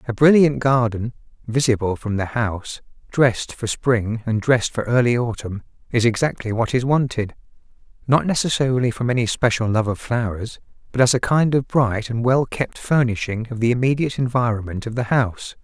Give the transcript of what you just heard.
A brilliant garden, visible from the house, dressed for spring and dressed for early autumn, is exactly what is wanted. Not necessarily from any special love of flowers, but as a kind of bright and well-kept furnishing of the immediate environment of the house.